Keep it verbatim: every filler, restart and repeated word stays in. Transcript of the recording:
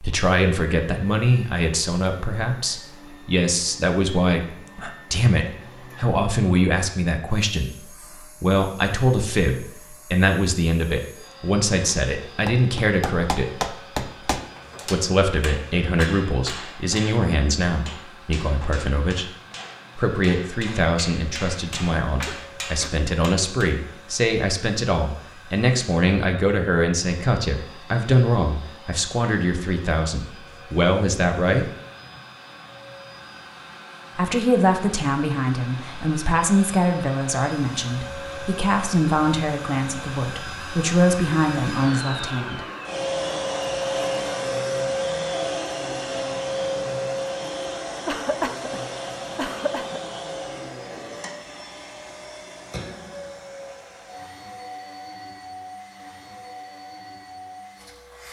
To try and forget that money I had sewn up, perhaps? Yes, that was why. Damn it. How often will you ask me that question? Well, I told a fib, and that was the end of it. Once I'd said it, I didn't care to correct it. What's left of it, eight hundred rubles, is in your hands now, Nikolai Parfenovich. Appropriate three thousand entrusted to my aunt. I spent it on a spree. Say I spent it all. And next morning I go to her and say, Katya, I've done wrong. I've squandered your three thousand. Well, is that right? After he had left the town behind him and was passing the scattered villas already mentioned, he cast an involuntary glance at the wood, which rose behind them on his left hand.